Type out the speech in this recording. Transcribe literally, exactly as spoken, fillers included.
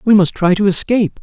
We must try to escape.